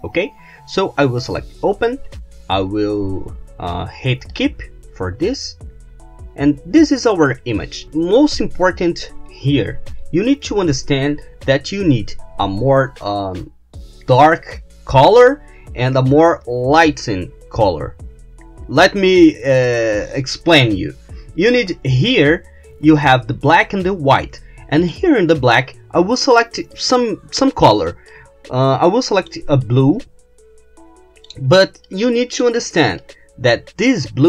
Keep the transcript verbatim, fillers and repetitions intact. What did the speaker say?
Okay, so I will select open. I will uh, hit keep for this, and this is our image. Most important here, you need to understand that you need a more um, dark color and a more lightened color. Let me uh, explain you. You need here, you have the black and the white, and here in the black I will select some some color. uh, I will select a blue, but you need to understand that this blue